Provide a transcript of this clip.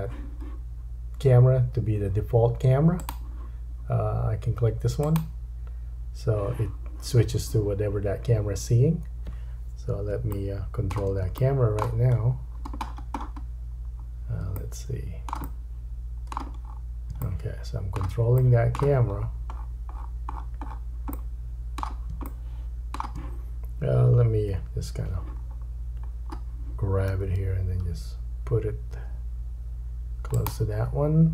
camera to be the default camera. I can click this one, so it switches to whatever that camera is seeing. So let me control that camera right now. Let's see. Okay, so I'm controlling that camera. Let me just kind of grab it here and then just put it close to that one.